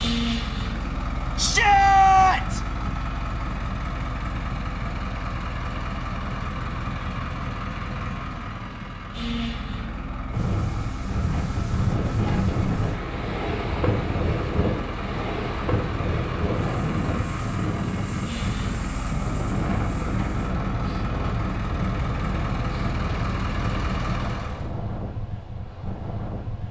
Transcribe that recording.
Shit!